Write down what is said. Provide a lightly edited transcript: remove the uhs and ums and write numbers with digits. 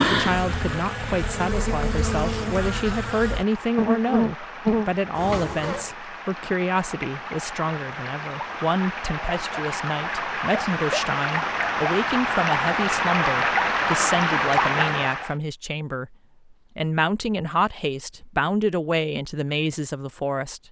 The child could not quite satisfy herself whether she had heard anything or no, but at all events, her curiosity was stronger than ever. One tempestuous night, Metzengerstein, awaking from a heavy slumber, descended like a maniac from his chamber, and mounting in hot haste, bounded away into the mazes of the forest.